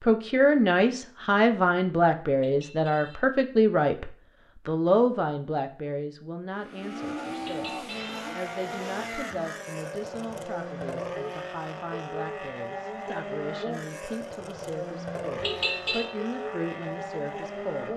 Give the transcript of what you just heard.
Procure nice high vine blackberries that are perfectly ripe. The low vine blackberries will not answer for sale, as they do not possess the medicinal properties of the high vine blackberries. Operation, repeat till the syrup is cold. Put in the fruit when the syrup is cold.